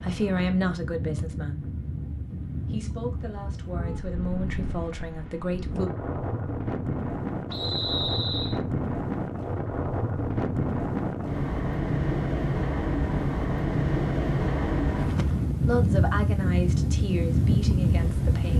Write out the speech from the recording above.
I fear I am not a good businessman. He spoke the last words with a momentary faltering at the great food. Floods of agonized tears beating against the pane.